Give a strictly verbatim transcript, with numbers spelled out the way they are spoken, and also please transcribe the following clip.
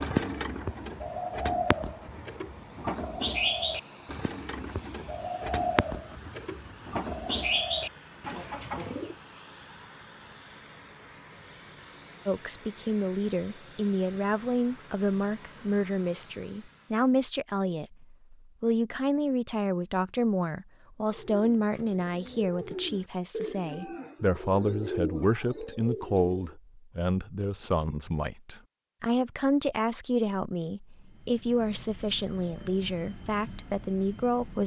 Oakes became the leader in the unraveling of the Mark murder mystery. Now, Mister Elliot, will you kindly retire with Doctor Moore while Stone, Martin, and I hear what the chief has to say? Their fathers had worshipped in the cold, and their sons might. I have come to ask you to help me, if you are sufficiently at leisure. Fact that the Negro was